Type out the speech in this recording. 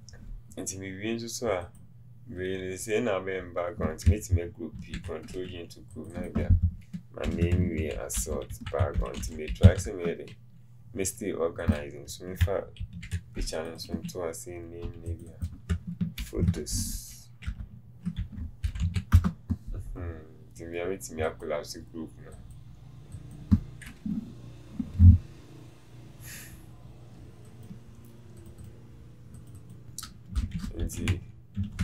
Until me begin to swear. We say now be in background. Meet me group P control you into group maybe. My name we assault background to me try some way. Me still organizing. So me for picture and some to a same name maybe. Photos. We are meeting me a collapse group now.